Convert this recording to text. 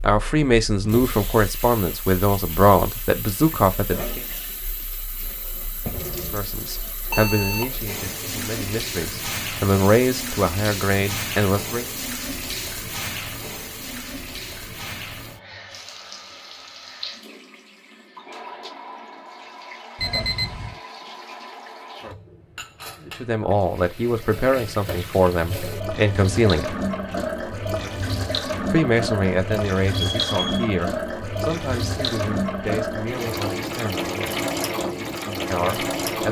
Our Freemasons knew from correspondence with those abroad that Bezukov and the persons had been initiated into many mysteries, had been raised to a higher grade, and was great. To them all that he was preparing something for them and concealing. Freemasonry, at any rate, as he saw here, sometimes seemed to him days to merely understand something dark.